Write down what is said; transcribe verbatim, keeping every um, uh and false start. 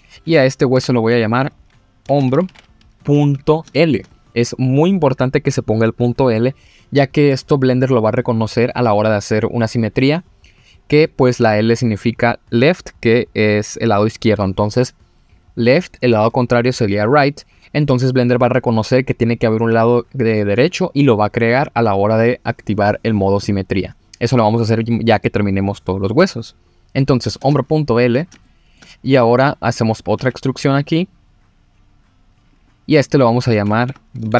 Y a este hueso lo voy a llamar hombro punto L. Es muy importante que se ponga el punto L, ya que esto Blender lo va a reconocer a la hora de hacer una simetría, que pues la L significa left, que es el lado izquierdo. Entonces left, el lado contrario sería right. Entonces Blender va a reconocer que tiene que haber un lado de derecho y lo va a crear a la hora de activar el modo simetría. Eso lo vamos a hacer ya que terminemos todos los huesos. Entonces hombro punto L. Y ahora hacemos otra extrusión aquí. Y a este lo vamos a llamar